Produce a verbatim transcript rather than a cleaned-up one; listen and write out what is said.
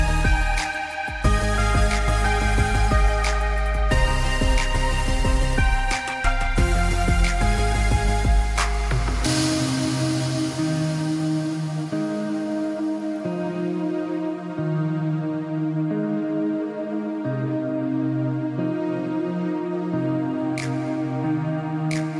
(no speech)